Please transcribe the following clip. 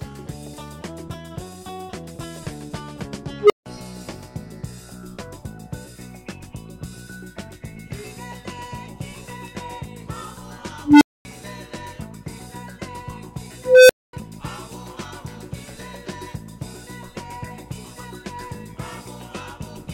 (no speech)